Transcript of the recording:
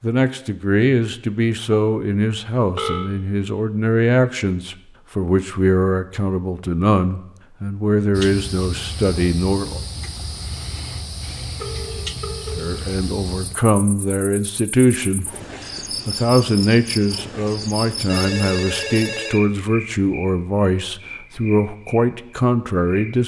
The next degree is to be so in his house and in his ordinary actions, for which we are accountable to none, and where there is no study nor and overcome their institution. 1,000 natures of my time have escaped towards virtue or vice through a quite contrary